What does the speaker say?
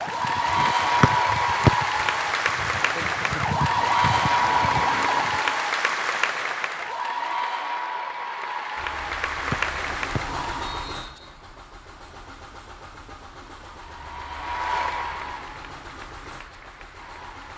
(no speech)